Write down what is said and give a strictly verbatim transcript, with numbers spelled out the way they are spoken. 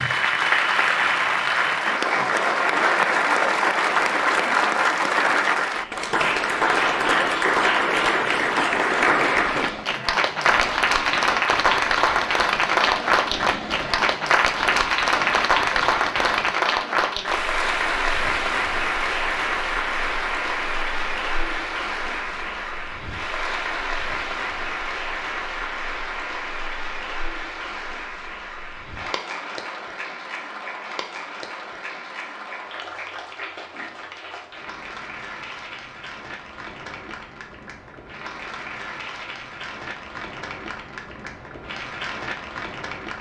(no speech)